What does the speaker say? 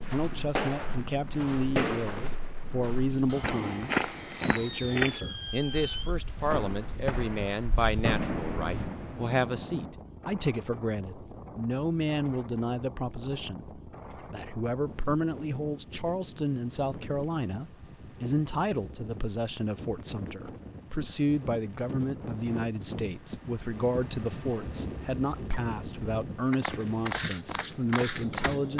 Colonel Chestnut and Captain Lee will, for a reasonable time, await your answer. In this first Parliament, every man, by natural right, will have a seat. I take it for granted. No man will deny the proposition that whoever permanently holds Charleston in South Carolina is entitled to the possession of Fort Sumter, pursued by the government of the United States with regard to the forts, had not passed without earnest remonstrance from the most intelligent